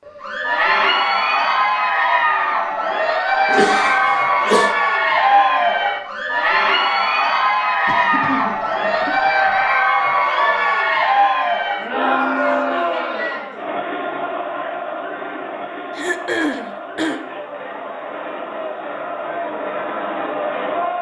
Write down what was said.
(no speech)